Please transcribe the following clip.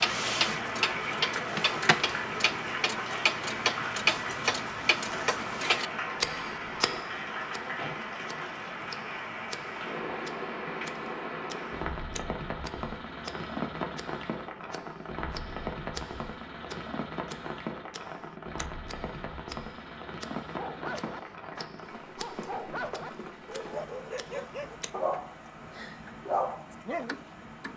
(no speech)